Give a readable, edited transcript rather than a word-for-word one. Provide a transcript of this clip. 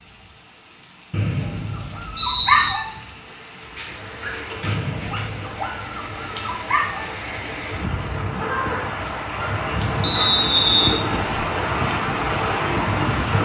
(no speech)